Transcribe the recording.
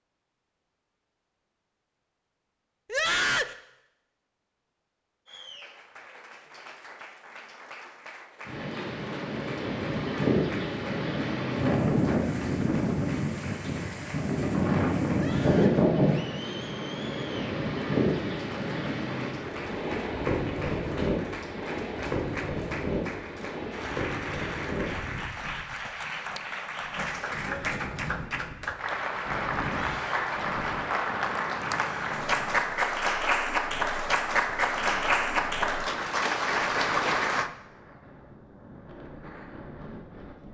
(no speech)